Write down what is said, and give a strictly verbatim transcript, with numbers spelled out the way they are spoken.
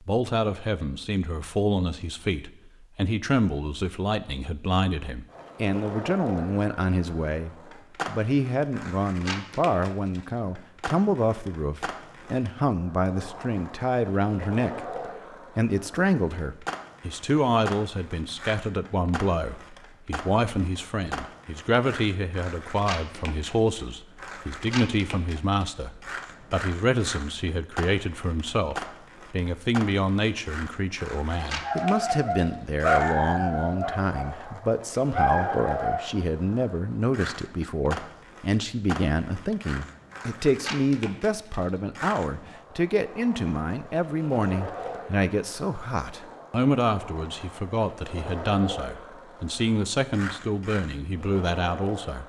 bolt out of heaven seemed to have fallen at his feet, and he trembled as if lightning had blinded him. And the gentleman went on his way, but he hadn't gone far when the cow tumbled off the roof and hung by the string tied round her neck, and it strangled her. His two idols had been scattered at one blow, his wife and his friend, his gravity he had acquired from his horses, his dignity from his master, but his reticence he had created for himself, being a thing beyond nature in creature or man. It must have been there a long, long time, but somehow or other she had never noticed it before, and she began a-thinking. It takes me the best part of an hour to get into mine every morning, and I get so hot. A moment afterwards he forgot that he had done so, and seeing the second still burning, he blew that out also.